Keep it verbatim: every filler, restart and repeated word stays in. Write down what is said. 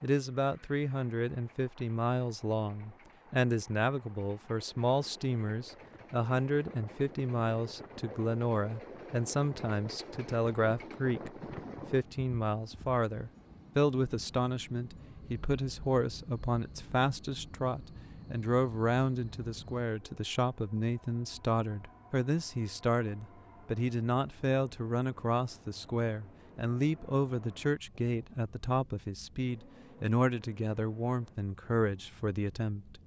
It is about three hundred fifty miles long and is navigable for small steamers one hundred fifty miles to Glenora and sometimes to Telegraph Creek, fifteen miles farther. Filled with astonishment, he put his horse upon its fastest trot and drove round into the square to the shop of Nathan Stoddard. For this he started, but he did not fail to run across the square and leap over the church gate at the top of his speed in order to gather warmth and courage for the attempt.